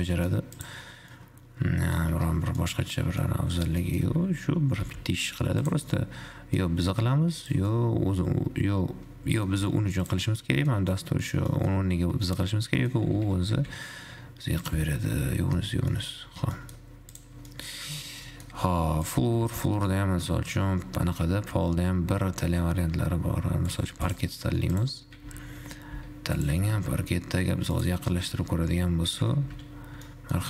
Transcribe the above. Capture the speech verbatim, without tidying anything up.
bajaradi. Biron bir boshqacha bir afzalligi yo'q, shu bir bitta ish qiladi prosta. Yo biz qilamiz, yo o'zi yo yo biz uni uchun qilishimiz kerak, ham dastur shu o'rniga biz qilishimiz kerak, u o'zi bizga qilib beradi. Yunus, Yunus. Xo'p. Ha, floor, floorda ham misol uchun anaqada polda ham bir tanlagan variantlari bor. Misol uchun parket tanlaymiz. Tanlangan parketdagi biz hozir yaqinlashtirib ko'radigan bo'lsa,